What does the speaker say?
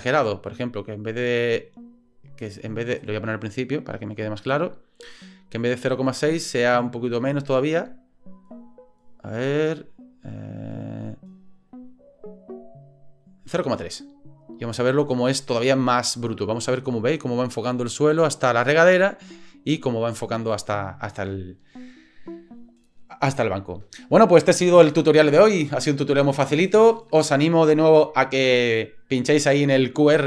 exagerado, por ejemplo, que en vez de lo voy a poner al principio para que me quede más claro, que en vez de 0,6 sea un poquito menos todavía. A ver, 0,3. Y vamos a verlo como es todavía más bruto. Vamos a ver cómo veis, cómo va enfocando el suelo hasta la regadera y cómo va enfocando hasta el banco. Bueno, pues este ha sido el tutorial de hoy. Ha sido un tutorial muy facilito. Os animo de nuevo a que pinchéis ahí en el QR